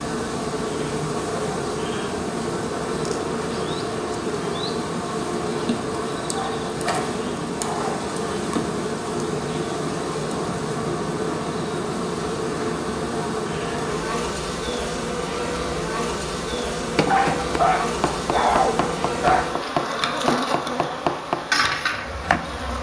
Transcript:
(no speech)